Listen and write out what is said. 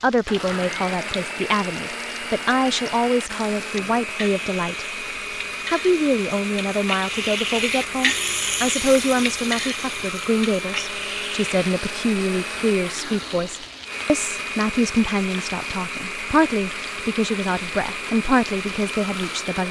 Other people may call that place the Avenue, but I shall always call it the White Way of Delight. Have we really only another mile to go before we get home? I suppose you are Mr. Matthew Cuthbert of Green Gables, she said in a peculiarly clear, sweet voice. This, Matthew's companion stopped talking, partly because she was out of breath, and partly because they had reached the buggy.